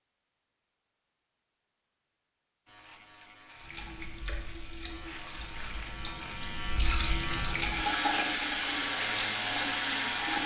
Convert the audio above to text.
(no speech)